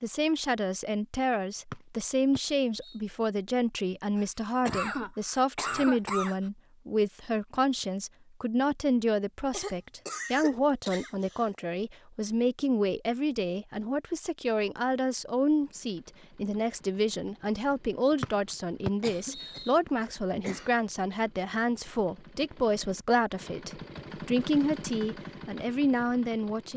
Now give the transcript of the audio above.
The same shudders and terrors, the same shames before the gentry, and Mr. Harding, the soft, timid woman, with her conscience, could not endure the prospect. Young Wharton, on the contrary, was making way every day, and what with securing Alda's own seat in the next division and helping old Dodgson in this, Lord Maxwell and his grandson had their hands full. Dick Boyce was glad of it, drinking her tea and every now and then watching